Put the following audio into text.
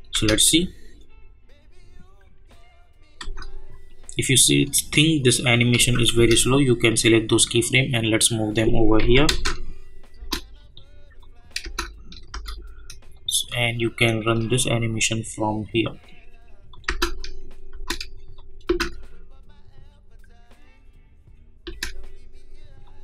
So let's see. If you think this animation is very slow, you can select those keyframes and let's move them over here. And you can run this animation from here.